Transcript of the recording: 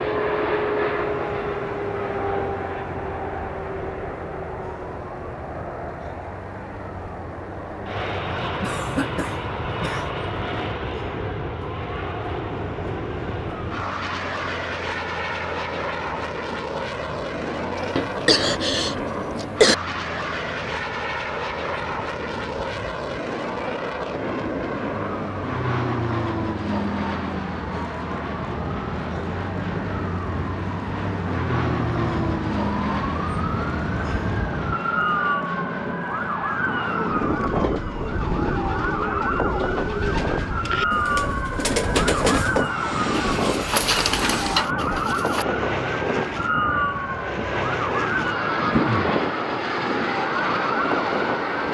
(no speech)